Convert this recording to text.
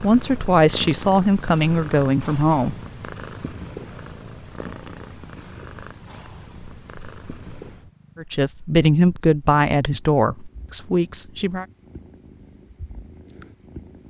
Once or twice she saw him coming or going from home. Kerchief, bidding him goodbye at his door. 6 weeks she